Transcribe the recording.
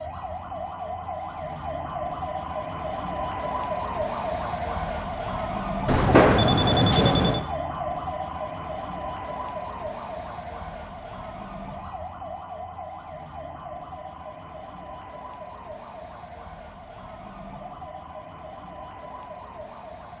(no speech)